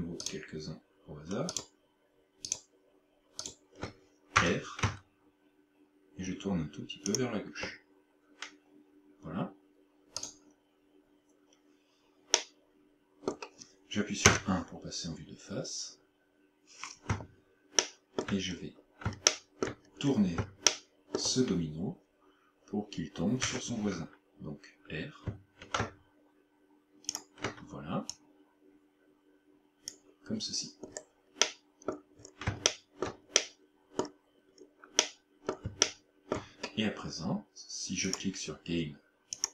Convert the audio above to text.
quelques-uns au hasard. R. Et je tourne un tout petit peu vers la gauche. Voilà. J'appuie sur 1 pour passer en vue de face. Et je vais tourner ce domino pour qu'il tombe sur son voisin. Donc R. Voilà. Comme ceci. Et à présent, si je clique sur Game